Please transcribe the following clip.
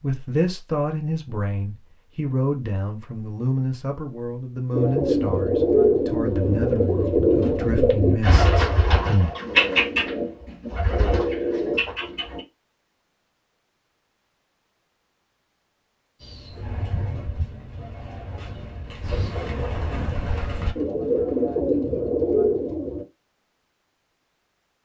With this thought in his brain he rode down from the luminous upper world of the moon and stars toward the nether world of drifting mists.